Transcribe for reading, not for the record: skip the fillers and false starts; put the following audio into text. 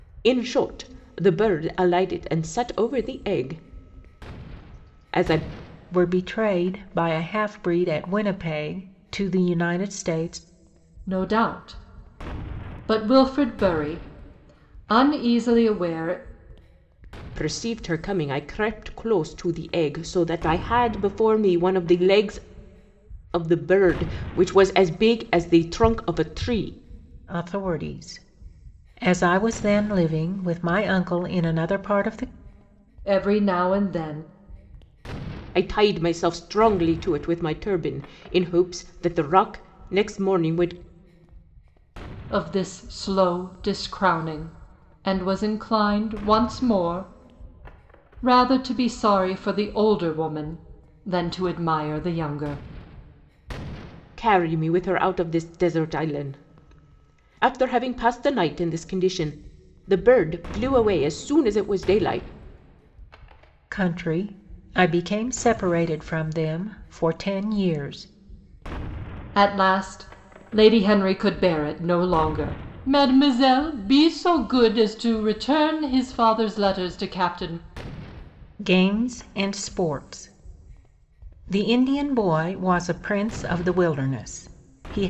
In short, the bird alighted and sat over the egg. As I were betrayed by a half-breed at Winnipeg to the United States. No doubt. But Wilfrid Bury, uneasily aware, perceived her coming. I crept close to the egg, so that I had before me one of the legs of the bird, which was as big as the trunk of a tree. Authorities. As I was then living with my uncle in another part of the... Every now and then I tied myself strongly to it with my turban, in hopes that the roc next morning would... of this slow discrowning, and was inclined once more rather to be sorry for the older woman than to admire the younger. Carry me with her out of this desert island. After having passed the night in this condition, the bird flew away as soon as it was daylight. Country. I became separated from them for 10 years. At last, Lady Henry could bear it no longer. Mademoiselle, be so good as to return his father's letters to Captain. Games and sports. The Indian boy was a prince of the wilderness. He